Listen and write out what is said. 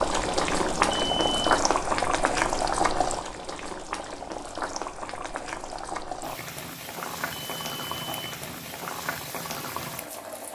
(no speech)